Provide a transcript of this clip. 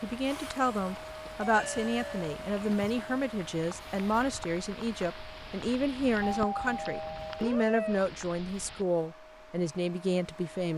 He began to tell them about St. Anthony and of the many hermitages and monasteries in Egypt, and even here in his own country. Many men of note joined his school, and his name began to be famous.